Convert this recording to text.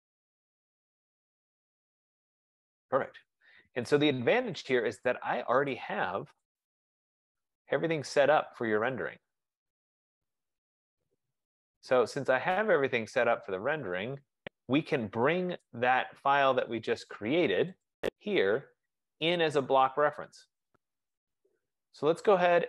Perfect. And so the advantage here is that I already have everything set up for your rendering. So since I have everything set up for the rendering, we can bring that file that we just created here in as a block reference. So let's go ahead